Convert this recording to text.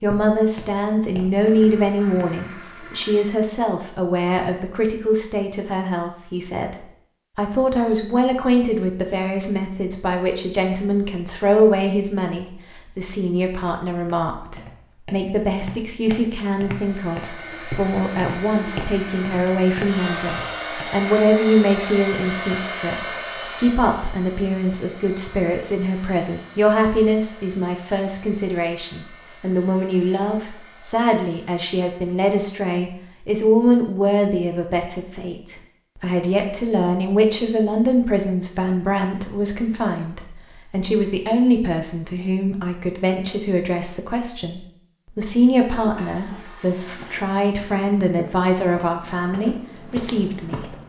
Your mother stands in no need of any warning. She is herself aware of the critical state of her health, he said. I thought I was well acquainted with the various methods by which a gentleman can throw away his money, the senior partner remarked. Make the best excuse you can think of for at once taking her away from London, and whatever you may feel in secret, keep up an appearance of good spirits in her presence. Your happiness is my first consideration, and the woman you love, sadly as she has been led astray, is a woman worthy of a better fate. I had yet to learn in which of the London prisons Van Brandt was confined, and she was the only person to whom I could venture to address the question. The senior partner, the tried friend and adviser of our family, received me.